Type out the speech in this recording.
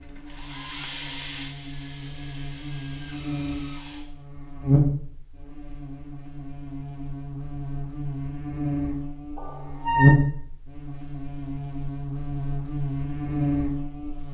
(no speech)